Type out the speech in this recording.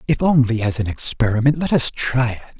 If only as an experiment, let us try it.